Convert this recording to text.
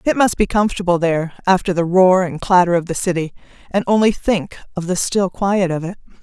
It must be comfortable there, after the roar and clatter of the city, and only think of the still quiet of it.